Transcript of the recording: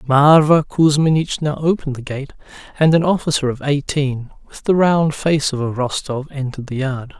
Marva Kuzminich opened the gate, and an officer of 18, with the round face of a Rostov, entered the yard.